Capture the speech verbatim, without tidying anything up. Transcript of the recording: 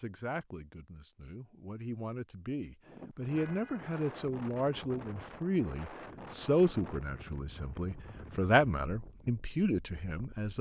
exactly, goodness knew, what he wanted to be, but he had never had it so largely and freely, so supernaturally simply, for that matter, imputed to him as